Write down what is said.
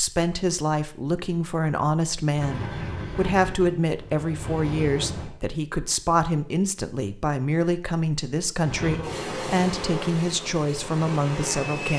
spent his life looking for an honest man, would have to admit every 4 years that he could spot him instantly by merely coming to this country and taking his choice from among the several candidates.